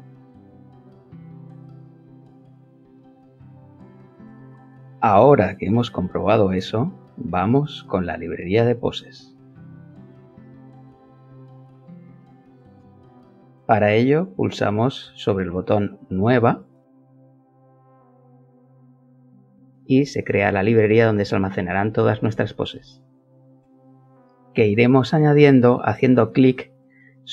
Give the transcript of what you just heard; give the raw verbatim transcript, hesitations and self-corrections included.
Ahora que hemos comprobado eso, vamos con la librería de poses. Para ello, pulsamos sobre el botón Nueva y se crea la librería donde se almacenarán todas nuestras poses, que iremos añadiendo haciendo clic